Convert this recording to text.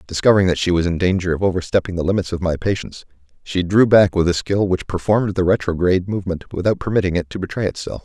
Discovering that she was in danger of overstepping the limits of my patience, she drew back with a skill which performed the retrograde movement without permitting it to betray itself.